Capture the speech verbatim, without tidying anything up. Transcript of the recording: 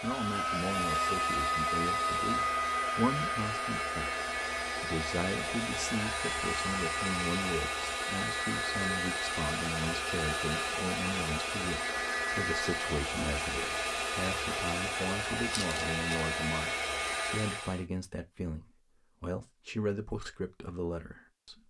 Now matrimonial associations are yet to be. One constant fact, the desire to deceive the person with whom one lives, as to some weak spot in one's character or in one's career. For the situation as it is, half the time Florence would ignore her and ignore the mark. She had to fight against that feeling. Well, she read the postscript of the letter.